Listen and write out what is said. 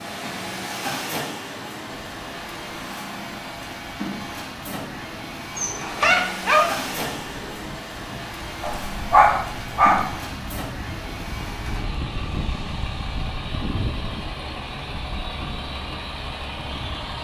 (no speech)